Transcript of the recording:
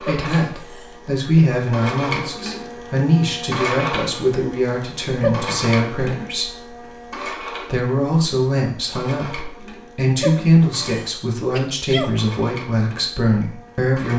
It had, as we have in our mosques, a niche to direct us whither we are to turn to say our prayers. There were also lamps hung up, and 2 candlesticks with large tapers of white wax burning wherever